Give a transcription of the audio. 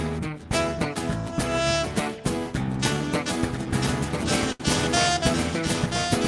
(no speech)